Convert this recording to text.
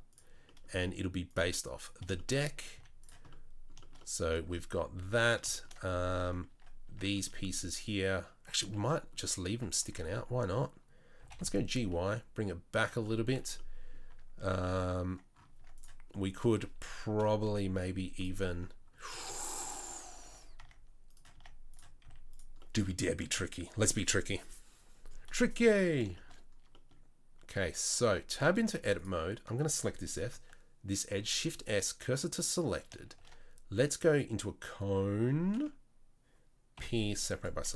and it'll be based off the deck. So we've got that, these pieces here. Actually, we might just leave them sticking out. Why not? Let's go GY, bring it back a little bit. We could probably maybe even, do we dare be tricky? Let's be tricky. Tricky. Okay, so tab into edit mode. I'm going to select this edge, Shift S, cursor to selected. Let's go into a cone, P, separate by